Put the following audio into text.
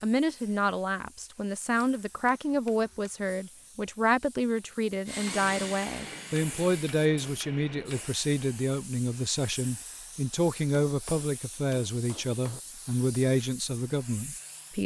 A minute had not elapsed when the sound of the cracking of a whip was heard, which rapidly retreated and died away. They employed the days which immediately preceded the opening of the session in talking over public affairs with each other and with the agents of the government.